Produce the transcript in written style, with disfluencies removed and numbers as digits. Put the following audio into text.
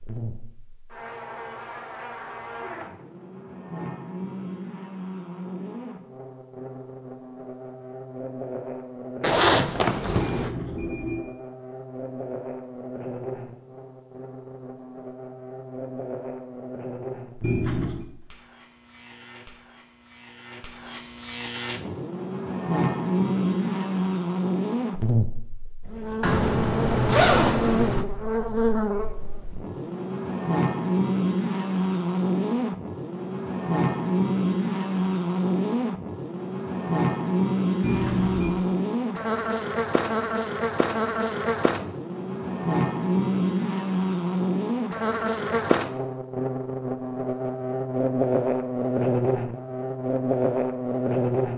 (no speech)